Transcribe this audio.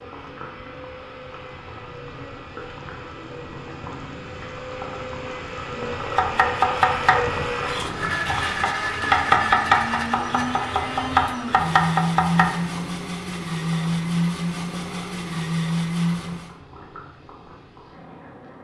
(no speech)